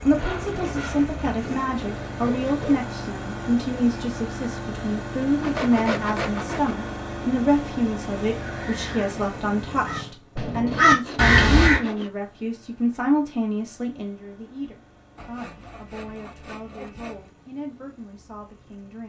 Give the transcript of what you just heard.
The principles of sympathetic magic, a real connection continues to subsist between the food which a man has in his stomach and the refuse of it which he has left untouched, and hence by injuring the refuse you can simultaneously injure the eater. A boy of 12 years old inadvertently saw the king drink.